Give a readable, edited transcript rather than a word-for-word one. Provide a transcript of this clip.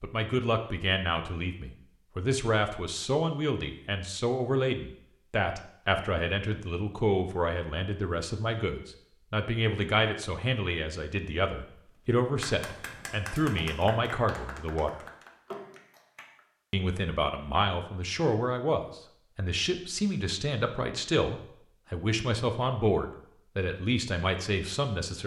But my good luck began now to leave me, for this raft was so unwieldy and so overladen that, after I had entered the little cove where I had landed the rest of my goods, not being able to guide it so handily as I did the other, it overset and threw me and all my cargo into the water. Being within about a mile from the shore where I was, and the ship seeming to stand upright still, I wished myself on board, that at least I might save some necessary